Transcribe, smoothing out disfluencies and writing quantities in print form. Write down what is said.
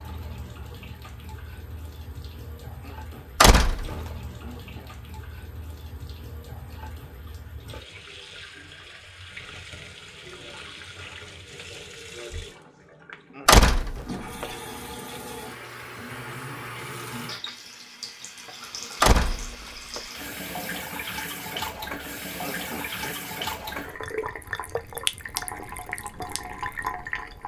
(no speech)